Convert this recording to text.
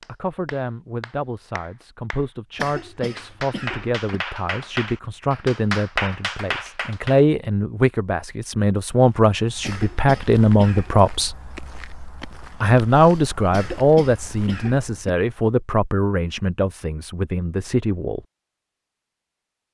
A cofferdam with double sides, composed of charred stakes fastened together with ties, should be constructed in their appointed place, and clay and wicker baskets made of swamp rushes should be packed in among the props. I have now described all that seemed necessary for the proper arrangement of things within the city wall.